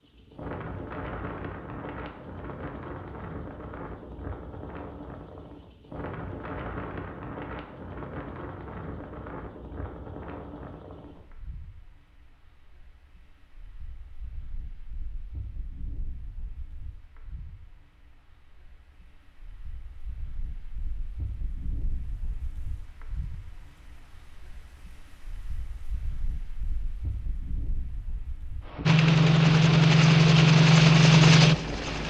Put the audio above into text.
(no speech)